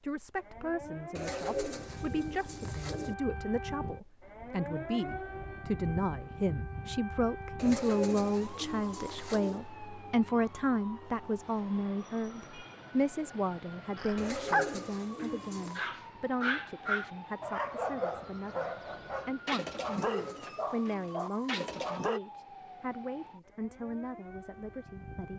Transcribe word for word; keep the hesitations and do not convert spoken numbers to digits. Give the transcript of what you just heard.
To respect persons in the shop would be just the same as to do it in the chapel, and would be to deny him. She broke into a low, childish wail, and for a time that was all Mary heard. Missus Wardour had been in the shop again and again, but on each occasion had sought the service of another, and once, indeed, when Mary alone was disengaged, had waited until another was at liberty. Letty